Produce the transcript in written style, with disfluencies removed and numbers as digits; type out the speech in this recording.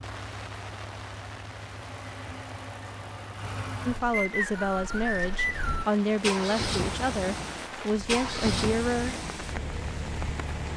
What followed Isabella's marriage, on their being left to each other, was yet a dearer